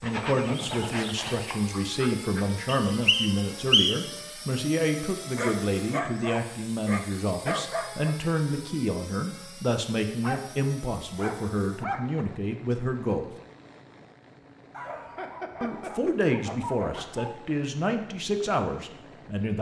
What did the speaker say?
In accordance with the instructions received from Moncharmin a few minutes earlier, Mercier took the good lady to the acting manager's office and turned the key on her, thus making it impossible for her to communicate with her goal. 4 days before us, that is 96 hours, and in